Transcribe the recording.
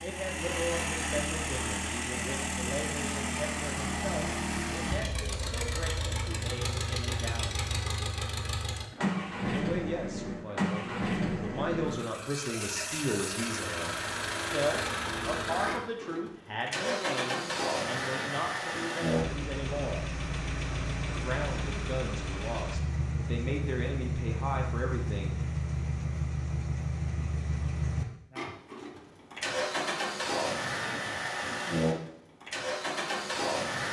It has been on this special business. We've been willing to labor with the network himself, and that's been so great to aid in the gallery. In a way, yes, replied Logan. My hills are not bristling with steel as these are. Still, a part of the truth had been attained, and was not to be achieved anymore. The ground with guns were lost. If they made their enemy pay high for everything.